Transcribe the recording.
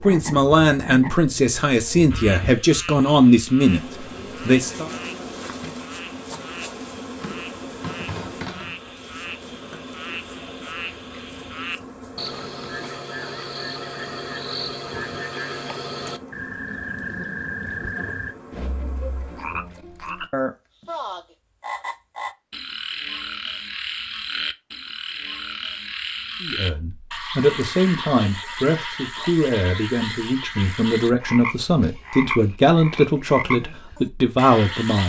Prince Milan and Princess Hyacinthia have just gone on this minute. Frog. And at the same time, breaths of cool air began to reach me from the direction of the summit, into a gallant little chocolate that devoured the mind.